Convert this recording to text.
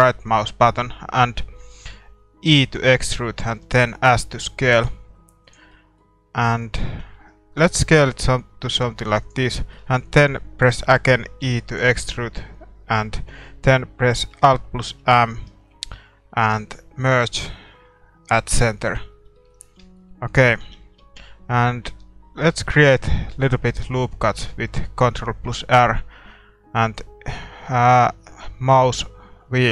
right mouse button and E to extrude and then S to scale. And let's scale it to something like this, and then press again E to extrude and then press Alt plus M and merge at center. Okay, and let's create a little bit loop cuts with Ctrl plus R and mouse